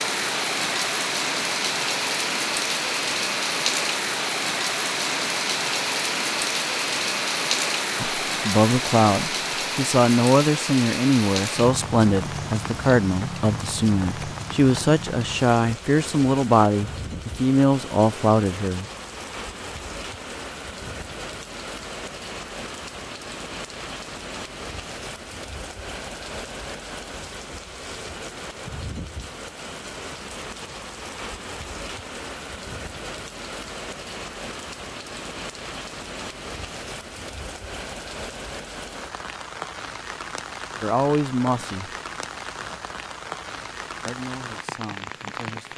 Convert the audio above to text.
Above the cloud, he saw no other singer anywhere so splendid as the Cardinal of the Sooner. She was such a shy, fearsome little body, the females all flouted her. They're always mussy. Cardinal had sung until his